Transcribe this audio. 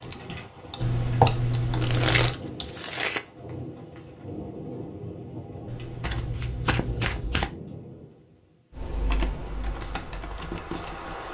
(no speech)